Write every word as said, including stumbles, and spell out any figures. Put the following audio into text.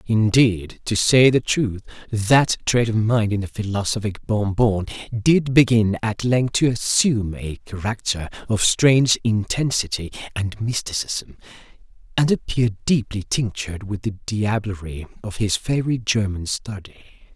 Indeed, to say the truth, that trait of mind in the philosophic bonbon did begin at length to assume a character of strange intensity and mysticism, and appeared deeply tinctured with the diablerie of his fairy German study.